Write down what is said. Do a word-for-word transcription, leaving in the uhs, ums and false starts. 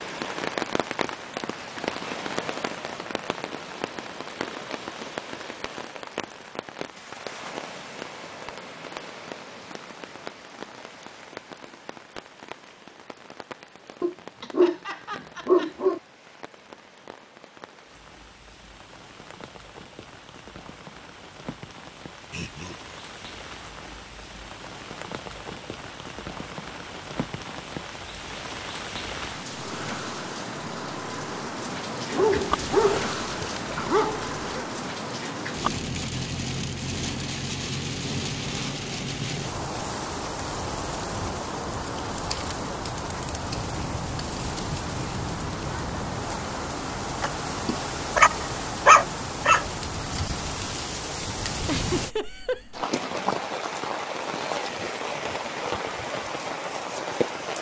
(no speech)